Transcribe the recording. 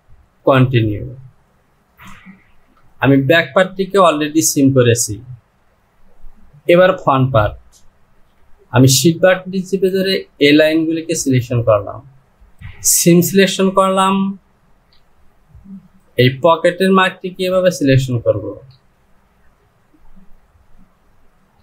Continue. আমি back পার্টটিকে already সিম করেছি। এবার ফ্রন্ট পার্ট, আমি শিফট বাটনটি চেপে ধরে এই লাইনগুলিকে সিলেকশন করলাম, সিম সিলেকশন করলাম। এই পকেটের মার্কটিকে এভাবে সিলেকশন করব।